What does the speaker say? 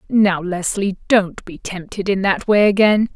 Now, Leslie, don't be tempted in that way again.